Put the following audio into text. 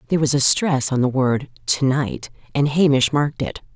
There was a stress on the word tonight, and Hamish marked it.